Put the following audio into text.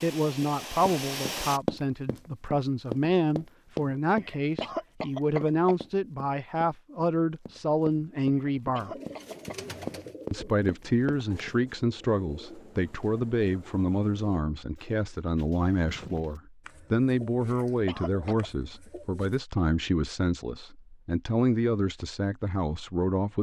it was not probable that Top scented the presence of man, for in that case he would have announced it by half-uttered, sullen, angry bark. In spite of tears and shrieks and struggles, they tore the babe from the mother's arms and cast it on the lime ash floor. Then they bore her away to their horses, for by this time she was senseless, and telling the others to sack the house, rode off with